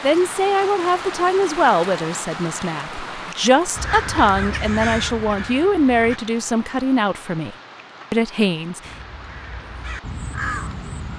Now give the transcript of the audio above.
Then say I will have the tongue as well, Withers, said Miss Mapp. Just a tongue, and then I shall want you and Mary to do some cutting out for me. At Haynes.